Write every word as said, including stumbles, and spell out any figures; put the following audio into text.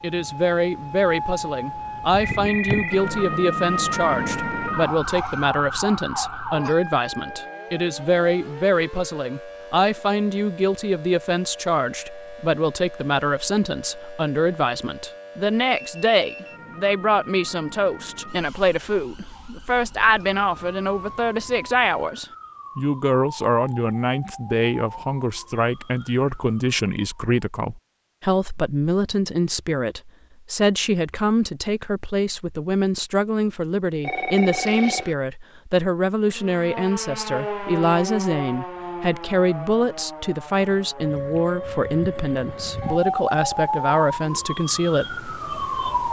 It is very, very puzzling. I find you guilty of the offense charged, but will take the matter of sentence under advisement. It is very, very puzzling. I find you guilty of the offense charged, but will take the matter of sentence under advisement. The next day, they brought me some toast and a plate of food. The first I'd been offered in over thirty-six hours. You girls are on your ninth day of hunger strike and your condition is critical. Health, but militant in spirit, said she had come to take her place with the women struggling for liberty in the same spirit that her revolutionary ancestor, Eliza Zane, had carried bullets to the fighters in the war for independence. Political aspect of our offense to conceal it.